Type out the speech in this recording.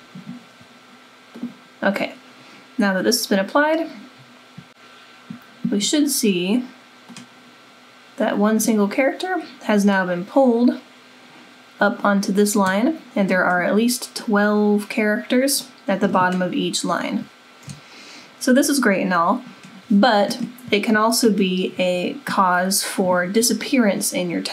Okay, now that this has been applied, we should see that one single character has now been pulled up onto this line, and there are at least 12 characters at the bottom of each line. So this is great and all, but it can also be a cause for disappearance in your text.